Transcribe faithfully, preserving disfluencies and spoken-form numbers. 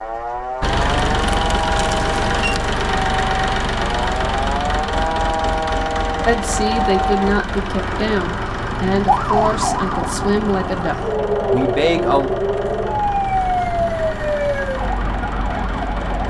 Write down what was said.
At sea, they could not be kept down, and of course, I could swim like a duck. We beg our